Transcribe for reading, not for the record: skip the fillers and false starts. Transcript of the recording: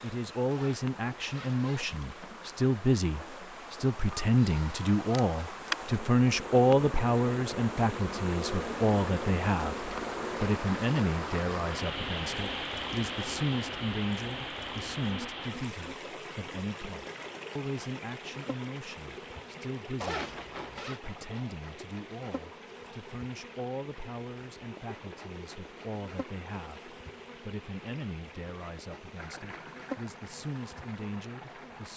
It is always in action and motion, still busy, still pretending to do all, to furnish all the powers and faculties with all that they have. But if an enemy dare rise up against it, it is the soonest endangered, the soonest defeated of any part. Always in action and motion, still busy, still pretending to do all, to furnish all the powers and faculties with all that they have. But if an enemy dare rise up against it, it is the soonest endangered, the